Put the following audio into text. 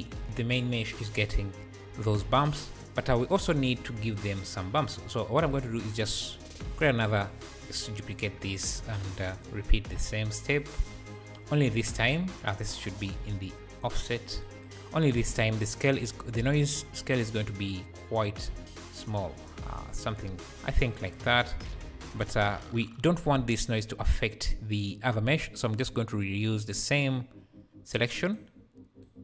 the main mesh is getting those bumps, but we also need to give them some bumps. So what I'm going to do is just create another, just duplicate this and repeat the same step. Only this time, this should be in the offset. Only this time the noise scale is going to be quite small, something I think like that. But we don't want this noise to affect the other mesh, so I'm just going to reuse the same selection